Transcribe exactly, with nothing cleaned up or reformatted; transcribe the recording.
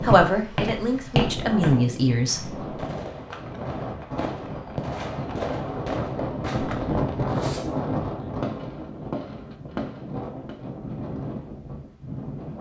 However, it at length reached Amelia's ears.